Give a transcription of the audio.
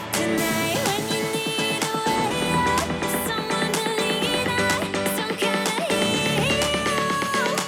(no speech)